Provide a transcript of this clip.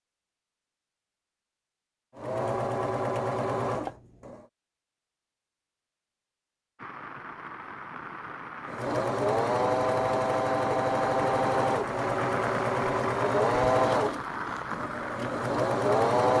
(no speech)